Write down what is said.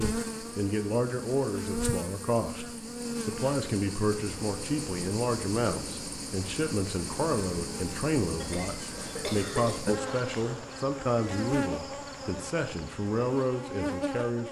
and get larger orders at smaller cost. Supplies can be purchased more cheaply in large amounts, and shipments in carload and trainload lots make possible special, sometimes illegal, concessions from railroads and from carriers